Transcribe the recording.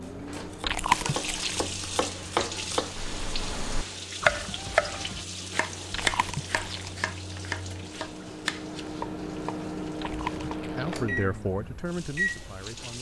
Alfred, therefore, determined to meet the pirates on